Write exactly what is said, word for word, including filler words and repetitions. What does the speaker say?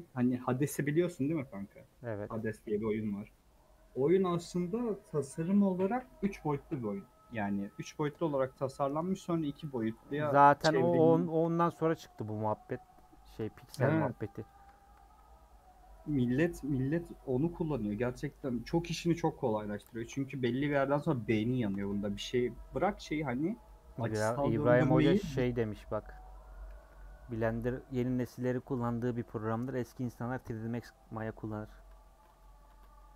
hani Hades'i biliyorsun değil mi kanka? Evet. Hades diye bir oyun var. Oyun aslında tasarım olarak üç boyutlu bir oyun. Yani üç boyutlu olarak tasarlanmış, sonra iki boyutluya zaten çevrilmiş. o on, ondan sonra çıktı bu muhabbet. Şey piksel evet. muhabbeti. Millet millet onu kullanıyor. Gerçekten çok işini çok kolaylaştırıyor. Çünkü belli bir yerden sonra beynin yanıyor bunda. Bir şey bırak şeyi hani açısal İbrahim Hoca şey demiş bak. Blender yeni nesilleri kullandığı bir programdır. Eski insanlar üç D Max Maya kullanır.